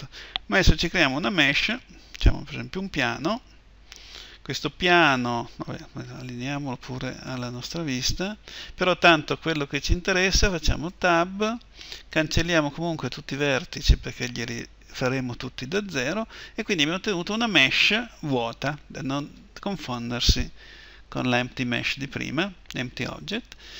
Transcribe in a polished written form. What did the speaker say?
setup. Ma adesso ci creiamo una mesh, facciamo per esempio un piano. Questo piano, vabbè, allineiamolo pure alla nostra vista, però tanto quello che ci interessa, facciamo tab, cancelliamo comunque tutti i vertici perché glieli faremo tutti da zero, e quindi abbiamo ottenuto una mesh vuota, da non confondersi con la empty mesh di prima, empty object.